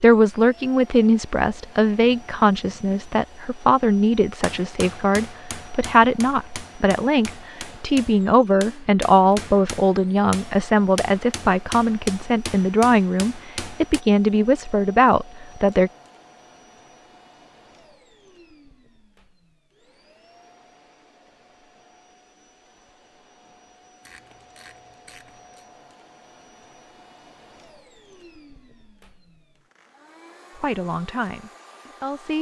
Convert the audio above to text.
There was lurking within his breast a vague consciousness that her father needed such a safeguard, but had it not. But at length, tea being over, and all, both old and young, assembled as if by common consent in the drawing-room, it began to be whispered about that there quite a long time. Elsie